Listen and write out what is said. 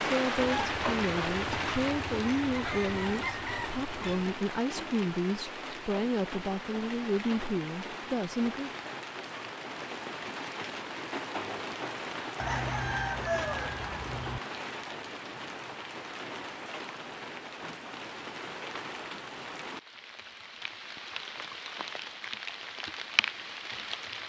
Feathers below, two green rings, popcorn and ice cream booths sprang up about the little wooden pier. Doesn't it?